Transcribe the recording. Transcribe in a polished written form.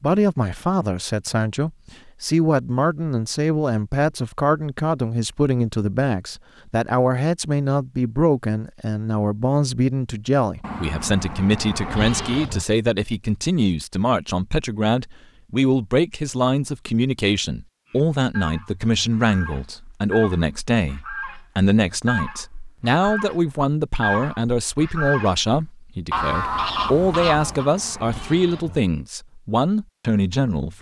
"Body of my father," said Sancho, "see what Martin and Sable and pads of carton cotton he's putting into the bags, that our heads may not be broken and our bones beaten to jelly." "We have sent a committee to Kerensky to say that if he continues to march on Petrograd, we will break his lines of communication." All that night the commission wrangled, and all the next day, and the next night. "Now that we've won the power and are sweeping all Russia," he declared, "all they ask of us are 3 little things. 1. Attorney General